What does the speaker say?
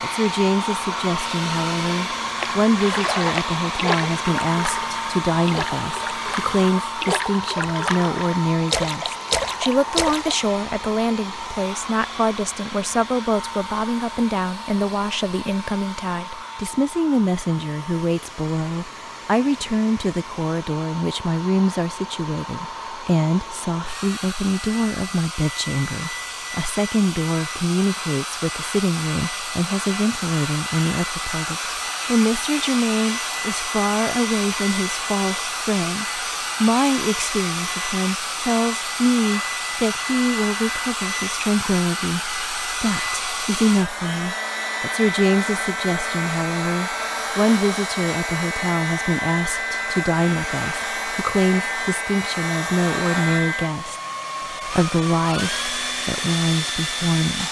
At Sir James's suggestion, however, one visitor at the hotel has been asked to dine with us, who claims distinction as no ordinary guest. She looked along the shore at the landing place not far distant where several boats were bobbing up and down in the wash of the incoming tide. Dismissing the messenger who waits below, I return to the corridor in which my rooms are situated, and softly open the door of my bedchamber. A second door communicates with the sitting room and has a ventilator in the upper part of it. When Mr. Germain is far away from his false friend, my experience of him tells me that he will recover his tranquility. That is enough for me. At Sir James's suggestion, however, one visitor at the hotel has been asked to dine with us, who claims distinction as no ordinary guest of the life that lies before me.